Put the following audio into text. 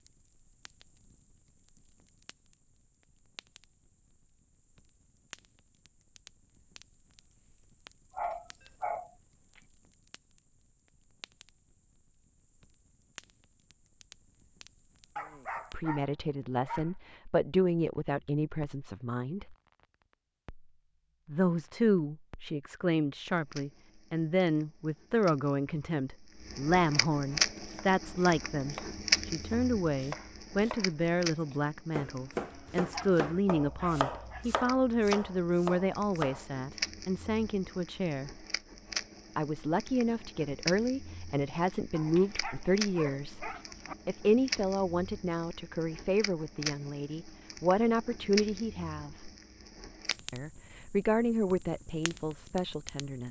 Premeditated lesson, but doing it without any presence of mind? "Those two!" she exclaimed sharply, and then, with thoroughgoing contempt, "Lamhorn! That's like them." She turned away, went to the bare little black mantel, and stood leaning upon it. He followed her into the room where they always sat, and sank into a chair. "I was lucky enough to get it early, and it hasn't been moved for 30 years. If any fellow wanted now to curry favor with the young lady, what an opportunity he'd have," regarding her with that painful, special tenderness.